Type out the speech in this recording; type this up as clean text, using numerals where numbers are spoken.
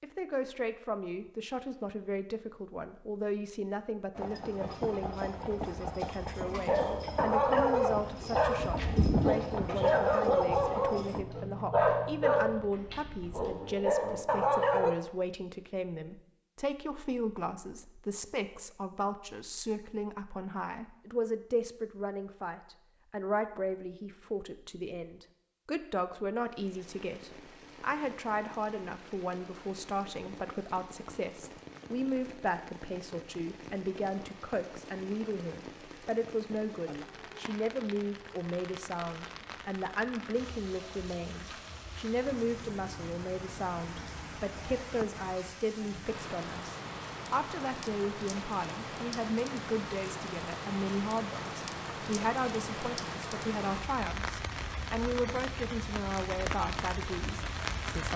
If they go straight from you, the shot is not a very difficult one, although you see nothing but the lifting and falling hindquarters as they canter away, and the common result of such a shot is the breaking of one of the hind legs between the hip and the hop. Even unborn puppies have jealous prospective owners waiting to claim them. Take your field glasses. The specks are vultures circling up on high. It was a desperate running fight, and right bravely he fought it to the end. Good dogs were not easy to get. I had tried hard enough for one before starting, but without success. We moved back a pace or two and began to coax and wheedle her, but it was no good. She never moved or made a sound, and the unblinking look remained. She never moved a muscle or made a sound, but kept those eyes steadily fixed on us. After that day with the impala, we had many good days together and many hard ones. We had our disappointments, but we had our triumphs, and we were both getting to know our way about by degrees.